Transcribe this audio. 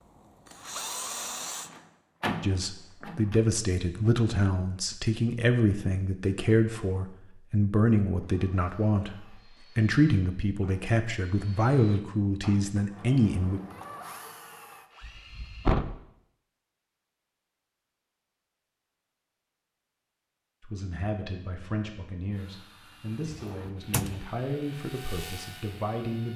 They devastated little towns, taking everything that they cared for and burning what they did not want, and treating the people they captured with viler cruelties than any in was inhabited by French buccaneers, and this delay was made entirely for the purpose of dividing the